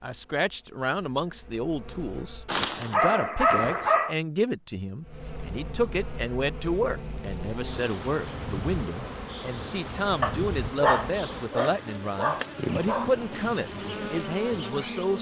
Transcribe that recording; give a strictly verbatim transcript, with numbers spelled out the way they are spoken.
I scratched around amongst the old tools and got a pickaxe and give it to him, and he took it and went to work and never said a word from the window, and see Tom doing his level best with the lightning rod, but he couldn't cut it. His hands was so